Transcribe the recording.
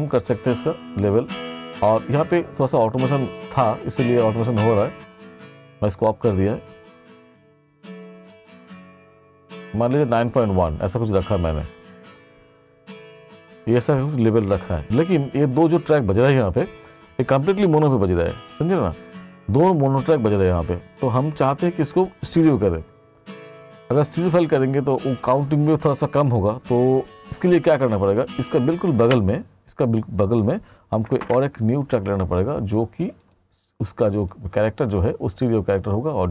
कर सकते हैं इसका लेवल। और यहाँ पे थोड़ा सा ऑटोमेशन था, इसीलिए ऑटोमेशन हो रहा है। मैं इसको ऑफ कर दिया है। मान लीजिए 9.1 ऐसा कुछ रखा मैंने, ये ऐसा कुछ लेवल रखा है। लेकिन ये दो जो ट्रैक बज रहा है यहाँ पे, ये कंप्लीटली मोनो पे बज रहा है, समझे ना, दोनों मोनो ट्रैक बज रहे हैं यहाँ पे। तो हम चाहते हैं कि इसको स्टीरियो करें। अगर स्टीरियो फाइल करेंगे तो वो काउंटिंग में थोड़ा सा कम होगा। तो इसके लिए क्या करना पड़ेगा, इसका बिल्कुल बगल में हमको और एक न्यू ट्रैक लेना पड़ेगा, जो कि उसका जो कैरेक्टर जो है वो स्टीरियो कैरेक्टर होगा और